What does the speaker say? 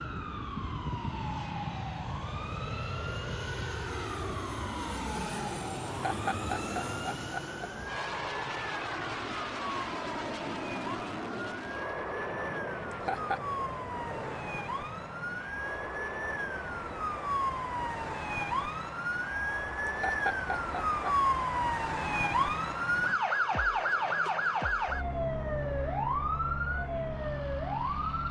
(no speech)